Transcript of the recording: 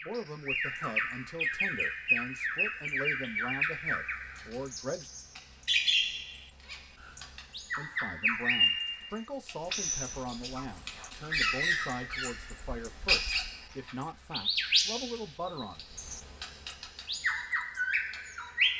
Boil them with the head until tender, then split and lay them round the head, or dredge and fry them brown. Sprinkle salt and pepper on the lamb. Turn the bony side towards the fire first. If not fat, rub a little butter on it.